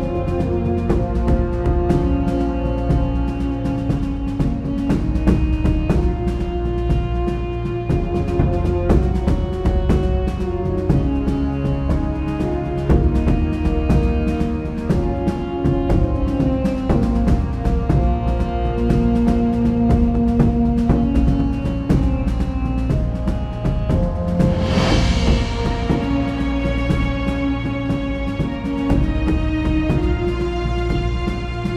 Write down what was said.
(no speech)